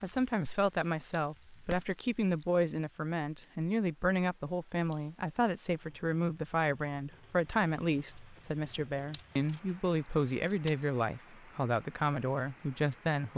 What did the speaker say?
I've sometimes felt that myself, but after keeping the boys in a ferment, and nearly burning up the whole family, I thought it safer to remove the firebrand, for a time at least," said Mr. Bear. "You bully Posy every day of your life," called out the Commodore, who just then